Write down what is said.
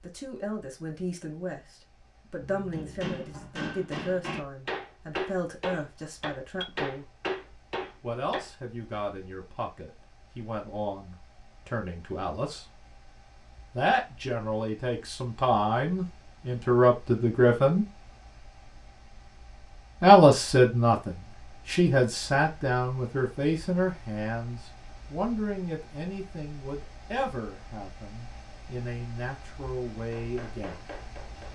The two eldest went east and west, but Dumlings fell as they did the first time, and fell to earth just by the trapdoor. What else have you got in your pocket? He went on, turning to Alice. That generally takes some time, interrupted the Gryphon. Alice said nothing. She had sat down with her face in her hands, wondering if anything would ever happen in a natural way again.